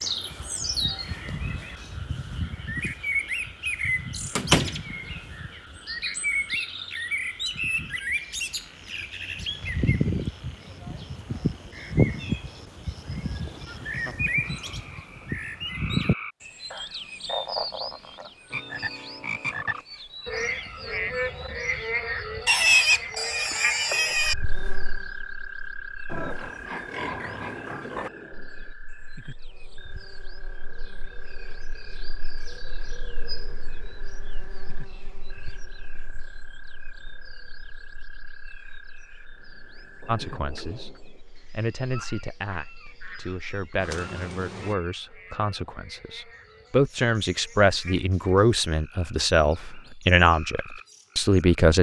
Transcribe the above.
Consequences, and a tendency to act to assure better and avert worse consequences. Both terms express the engrossment of the self in an object, mostly because